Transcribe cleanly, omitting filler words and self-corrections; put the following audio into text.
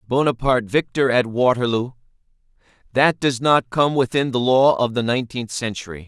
Bonaparte victor at Waterloo. That does not come within the law of the 19th century.